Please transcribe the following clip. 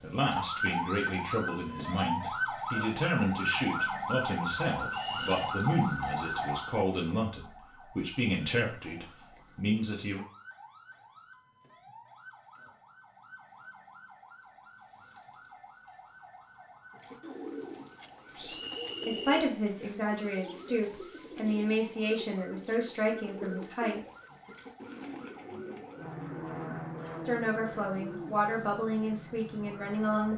At last, being greatly troubled in his mind, he determined to shoot, not himself, but the moon, as it was called in London, which being interpreted, means that he... In spite of his exaggerated stoop, and the emaciation that was so striking from his height, stern overflowing, water bubbling and squeaking and running along the